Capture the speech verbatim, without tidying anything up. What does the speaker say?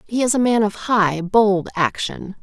He is a man of high, bold action.